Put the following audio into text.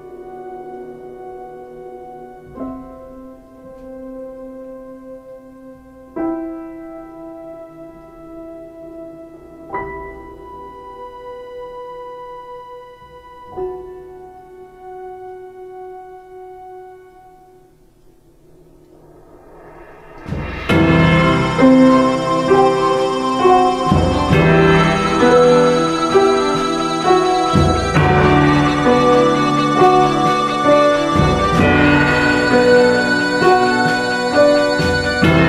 (no speech)